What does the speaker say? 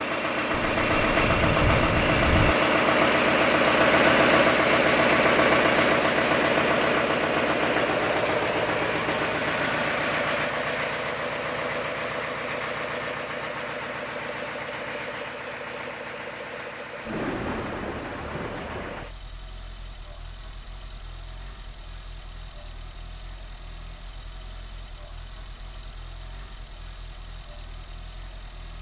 (no speech)